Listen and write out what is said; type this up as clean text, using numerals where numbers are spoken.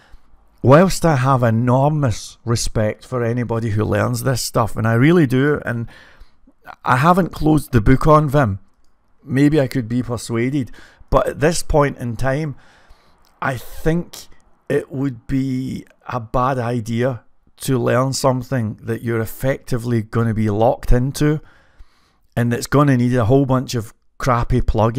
whilst I have enormous respect for anybody who learns this stuff, and I really do, and I haven't closed the book on Vim, maybe I could be persuaded, but at this point in time, I think it would be a bad idea to learn something that you're effectively going to be locked into and that's going to need a whole bunch of crappy plugins